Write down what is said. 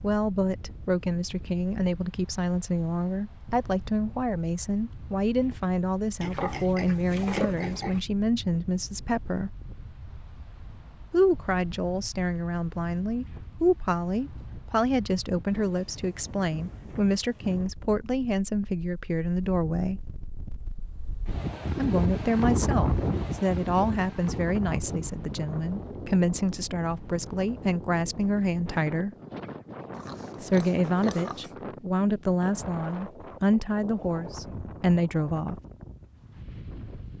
"Well, but," broke in Mr. King, unable to keep silence any longer, "I'd like to inquire, Mason, why you didn't find all this out before in Marian's letters when she mentioned Mrs. Pepper." "Who?" cried Joel, staring around blindly. "Who, Polly?" Polly had just opened her lips to explain when Mr. King's portly, handsome figure appeared in the doorway. "I'm going up there myself, so that it all happens very nicely," said the gentleman, commencing to start off briskly and grasping her hand tighter. Sergey Ivanovitch wound up the last line, untied the horse, and they drove off.